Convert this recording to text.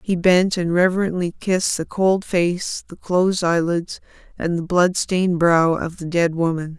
He bent and reverently kissed the cold face, the closed eyelids, and the blood-stained brow of the dead woman.